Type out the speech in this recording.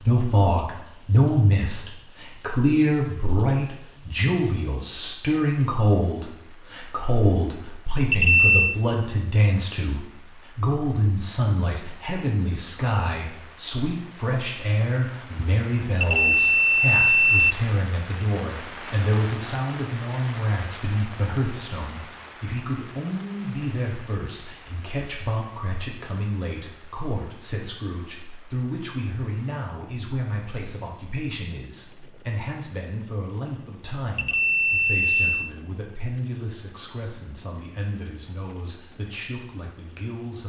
No fog, no mist, clear, bright, jovial, stirring cold. Cold, piping for the blood to dance to. Golden sunlight, heavenly sky, sweet fresh air, merry bells. Cat was tearing at the door, and there was a sound of gnawing rats beneath the hearthstone. If he could only be there first, and catch Bob Cratchit coming late. "Court," said Scrooge, "through which we hurry now, is where my place of occupation is, and has been for a length of time." The faced gentleman, with a pendulous excrescence on the end of his nose that shook like the gills